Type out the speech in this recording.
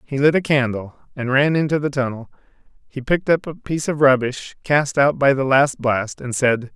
He lit a candle and ran into the tunnel. He picked up a piece of rubbish cast out by the last blast and said,